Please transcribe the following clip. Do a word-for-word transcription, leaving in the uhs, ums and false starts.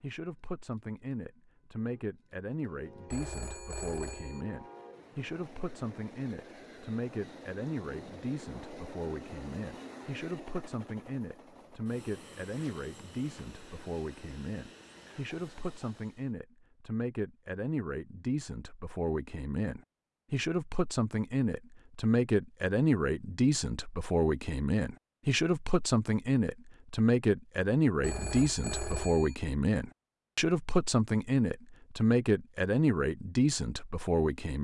He should have put something in it to make it, at any rate, decent before we came in. He should have put something in it to make it, at any rate, decent before we came in. He should have put something in it to make it, at any rate, decent before we came in. He should have put something in it to make it, at any rate, decent before we came in. He should have put something in it to make it, at any rate, decent before we came in. He should have put something in it to make it, at any rate, decent before we came in. Should have put something in it to make it, at any rate, decent before we came in.